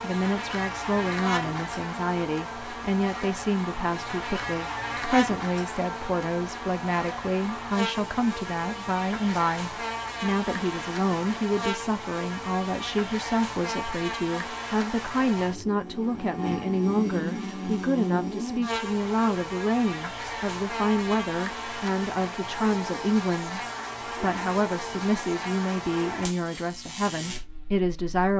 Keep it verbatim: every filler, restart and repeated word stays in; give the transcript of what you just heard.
The minutes dragged slowly on in this anxiety, and yet they seemed to pass too quickly. "Presently," said Porthos, phlegmatically. "I shall come to that by and by." Now that he was alone, he would be suffering all that she herself was a prey to. "Have the kindness not to look at me any longer. Be good enough to speak to me aloud of the rain, of the fine weather, and of the charms of England. But however submissive you may be in your address to Heaven, it is desirable